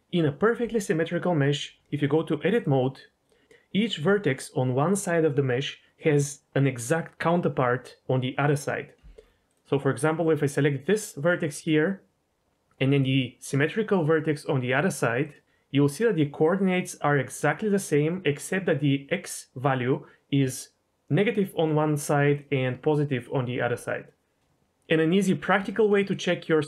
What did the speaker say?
In a perfectly symmetrical mesh, if you go to edit mode, each vertex on one side of the mesh has an exact counterpart on the other side. So for example, if I select this vertex here, and then the symmetrical vertex on the other side, you'll see that the coordinates are exactly the same, except that the x value is negative on one side and positive on the other side. And an easy practical way to check your